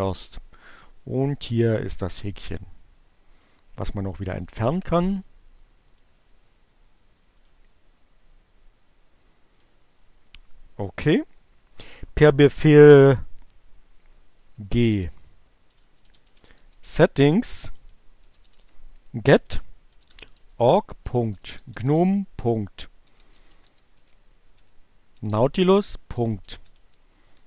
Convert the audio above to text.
Und hier ist das Häkchen, was man auch wieder entfernen kann. Okay. Per Befehl G Settings get org.gnome.nautilus.